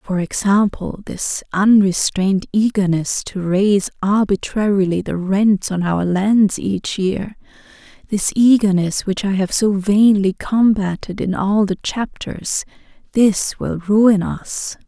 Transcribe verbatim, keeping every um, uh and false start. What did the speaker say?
For example, this unrestrained eagerness to raise arbitrarily the rents on our lands each year, this eagerness which I have so vainly combated in all the chapters, this will ruin us.